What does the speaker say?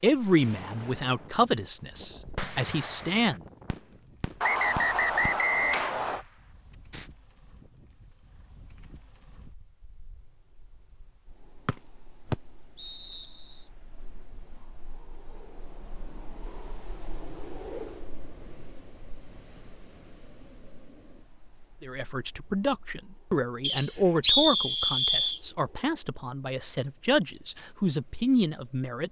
every man without covetousness, as he stands. Their efforts to production, literary and oratorical contests are passed upon by a set of judges whose opinion of merit